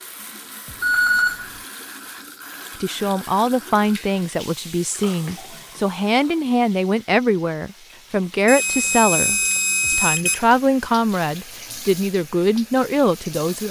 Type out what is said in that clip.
to show him all the fine things that were to be seen. So hand in hand they went everywhere, from garret to cellar. This time the traveling comrade did neither good nor ill to those